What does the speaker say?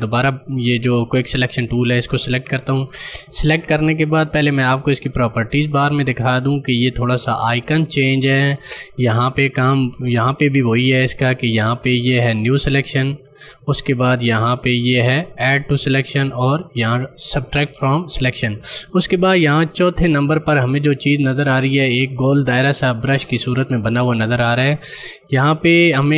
दोबारा ये जो क्विक सिलेक्शन टूल है इसको सिलेक्ट करता हूँ। सिलेक्ट करने के बाद पहले मैं आपको इसकी प्रॉपर्टीज़ बार में दिखा दूँ कि ये थोड़ा सा आइकन चेंज है। यहाँ पे भी वही है इसका कि यहाँ पे ये है न्यू सिलेक्शन, उसके बाद यहाँ पे ये है ऐड टू सिलेक्शन और यहाँ सब्ट्रैक्ट फ्रॉम सिलेक्शन। उसके बाद यहाँ चौथे नंबर पर हमें जो चीज़ नज़र आ रही है एक गोल दायरा सा ब्रश की सूरत में बना हुआ नज़र आ रहा है। यहाँ पे हमें